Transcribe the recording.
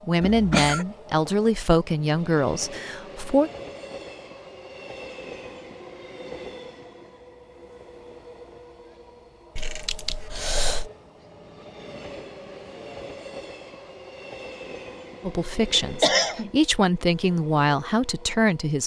women and men, elderly folk and young girls. Fictions, each one thinking the while how to turn to his